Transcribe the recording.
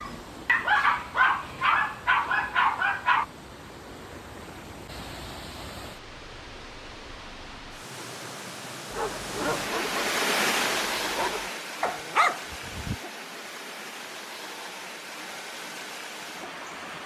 (no speech)